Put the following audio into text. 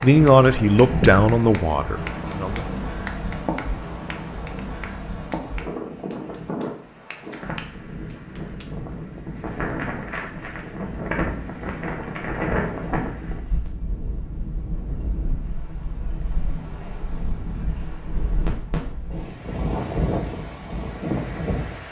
Leaning on it, he looked down on the water.